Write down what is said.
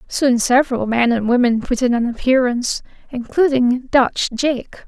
Soon several men and women put in an appearance, including Dutch Jake.